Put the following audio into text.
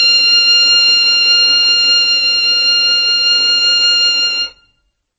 (no speech)